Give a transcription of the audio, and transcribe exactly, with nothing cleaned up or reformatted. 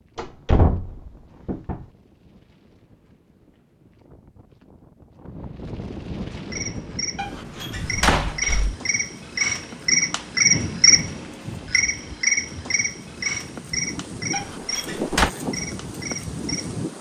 (no speech)